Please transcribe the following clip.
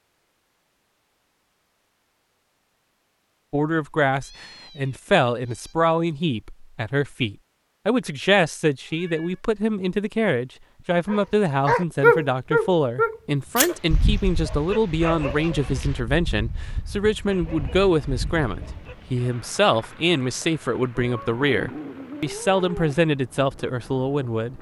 border of grass and fell in a sprawling heap at her feet. "I would suggest," said she, "that we put him into the carriage, drive him up to the house, and send for Dr. Fuller." In front and keeping just a little beyond the range of his intervention, Sir Richmond would go with Miss Grammont. He himself and Miss Seyffert would bring up the rear. He seldom presented itself to Ursula Winwood.